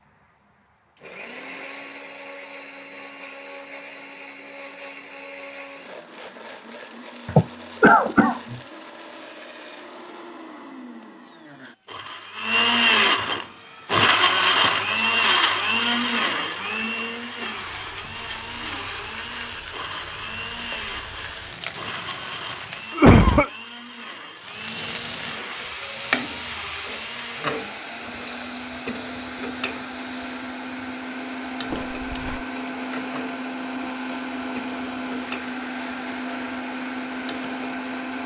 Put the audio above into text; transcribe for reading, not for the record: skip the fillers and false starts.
(no speech)